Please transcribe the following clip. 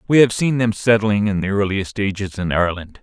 We have seen them settling in the earliest ages in Ireland.